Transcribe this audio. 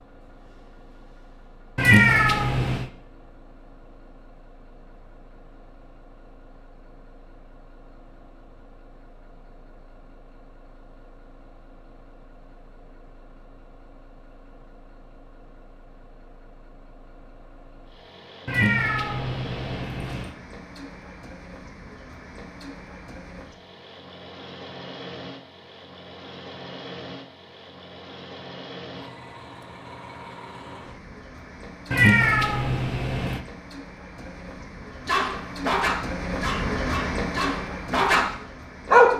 (no speech)